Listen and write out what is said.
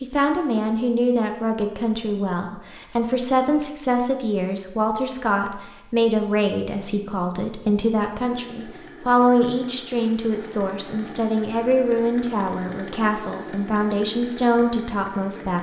He found a man who knew that rugged country well, and for 7 successive years Walter Scott made a "raid," as he called it, into that country, following each stream to its source and studying every ruined tower or castle from foundation stone to topmost bastion.